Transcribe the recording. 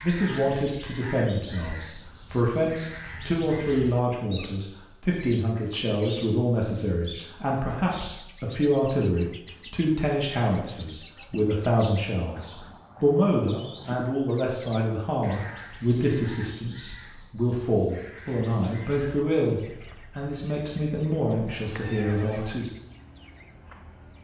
Misses wanted to defend themselves. For offence, 2 or 3 large mortars, 1,500 shells with all necessaries, and perhaps a few artillery, 2 10-inch howitzers with 1,000 shells. Burmola and all the left side of the harbour, with this assistance, will fall. Paul and I both grew ill, and this makes me the more anxious to hear of our tooth.